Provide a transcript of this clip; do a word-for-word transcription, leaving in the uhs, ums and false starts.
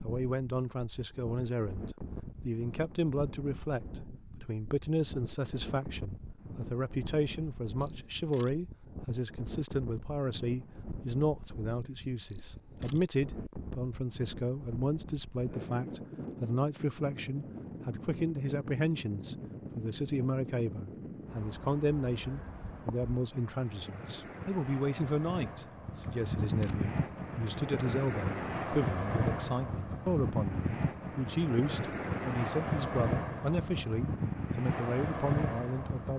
Away went Don Francisco on his errand, leaving Captain Blood to reflect, between bitterness and satisfaction, that a reputation for as much chivalry as is consistent with piracy is not without its uses. Admitted, Don Francisco at once displayed the fact that a night's reflection had quickened his apprehensions for the city of Maracaibo, and his condemnation of the Admiral's intransigence. "They will be waiting for night," suggested his nephew, who stood at his elbow, quivering with excitement. Called upon him, which he loosed when he sent his brother unofficially to make a raid upon the island of Balboa.